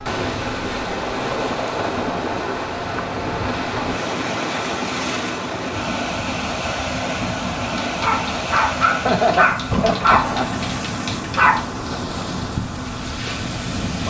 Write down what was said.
(no speech)